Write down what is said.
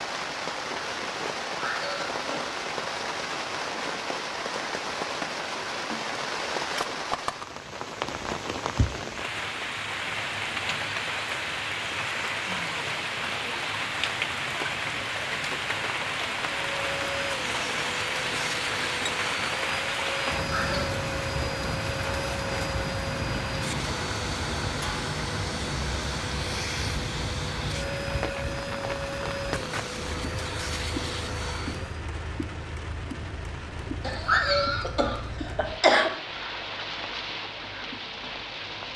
(no speech)